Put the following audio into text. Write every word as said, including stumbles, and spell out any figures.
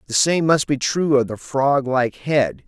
The same must be true of the frog-like head.